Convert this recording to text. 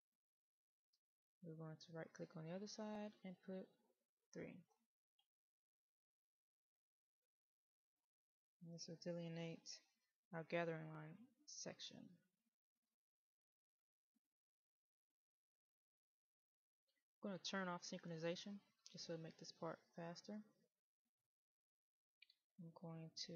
We're going to right click on the other side and put 3. And this will delineate our gathering line section. I'm going to turn off synchronization just to make this part faster. I'm going to